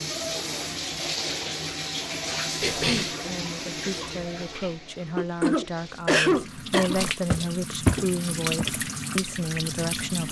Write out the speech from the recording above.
The truthful reproach in her large dark eyes, no less than in her rich, cooing voice, listening in the direction of